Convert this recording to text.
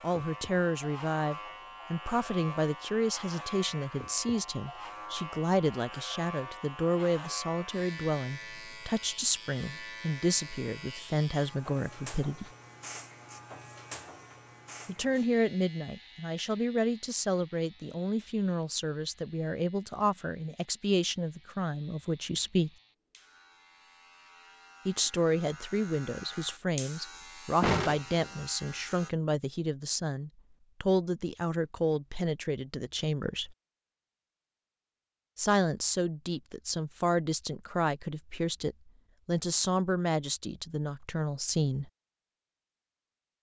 all her terrors revive, and profiting by the curious hesitation that had seized him, she glided like a shadow to the doorway of the solitary dwelling, touched a spring, and disappeared with phantasmagoric rapidity. Return here at midnight, and I shall be ready to celebrate the only funeral service that we are able to offer in expiation of the crime of which you speak. Each story had 3 windows, whose frames, rotted by dampness and shrunken by the heat of the sun, told that the outer cold penetrated to the chambers. Silence so deep that some far distant cry could have pierced it lent a sombre majesty to the nocturnal scene.